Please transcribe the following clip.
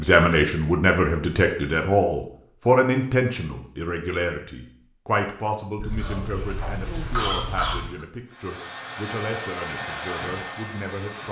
examination would never have detected at all, for an intentional irregularity, quite possible to misinterpret an obscure passage in a picture which a lesser observer would never have